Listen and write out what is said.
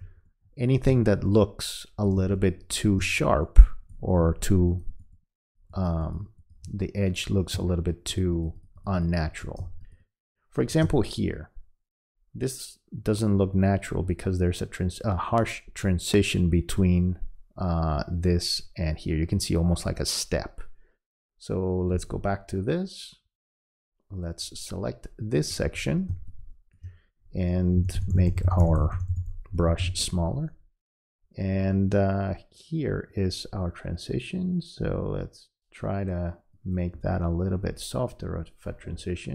anything that looks a little bit too sharp or too the edge looks a little bit too unnatural. For example, here, this doesn't look natural because there's a harsh transition between this and here. You can see almost like a step. So let's go back to this. Let's select this section and make our brush smaller. And here is our transition. So let's try to make that a little bit softer of a transition.